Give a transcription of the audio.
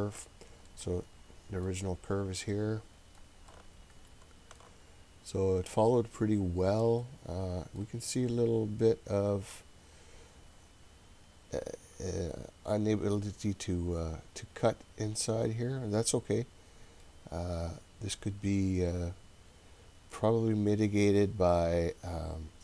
So the original curve is here. So it followed pretty well. We can see a little bit of inability to cut inside here, and that's okay. This could be probably mitigated by